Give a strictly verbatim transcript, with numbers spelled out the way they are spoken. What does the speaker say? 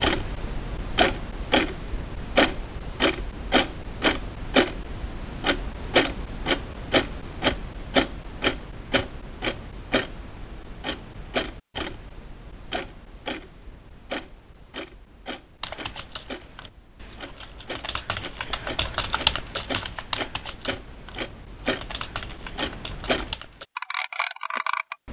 (no speech)